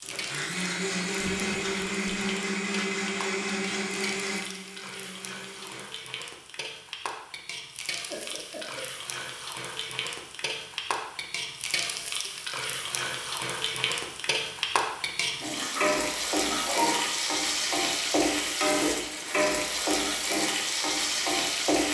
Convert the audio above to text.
(no speech)